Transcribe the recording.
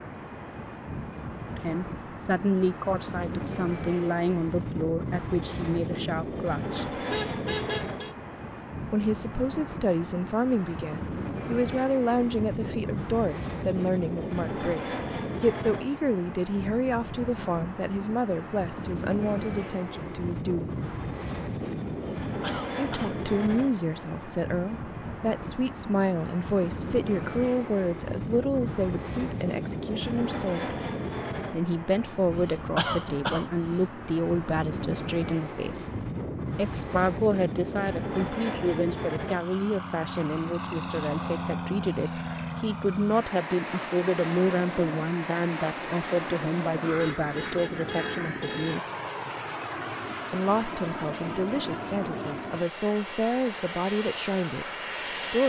him, suddenly caught sight of something lying on the floor, at which he made a sharp clutch. When his supposed studies in farming began, he was rather lounging at the feet of Doris than learning of Mark Brace. Yet so eagerly did he hurry off to the farm that his mother blessed his unwonted attention to his duty. "You talk to amuse yourself," said Earl. "That sweet smile and voice fit your cruel words as little as they would suit an executioner's sword." Then he bent forward across the table and looked the old barrister straight in the face. If Spargo had decided complete revenge for the cavalier fashion in which Mr. Elphick had treated it, he could not have been afforded a more ample one than that offered to him by the old barrister's reception of his news, and lost himself in delicious fantasies of a soul fair as the body that shined it.